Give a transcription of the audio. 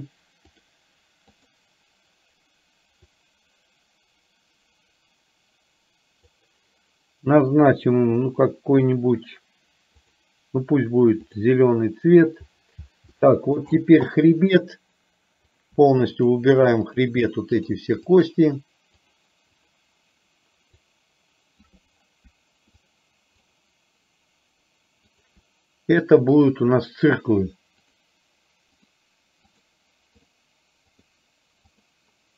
Назначим, какой-нибудь, пусть будет зеленый цвет. Так, вот теперь хребет. Полностью убираем хребет, вот эти все кости. Это будут у нас цирклы.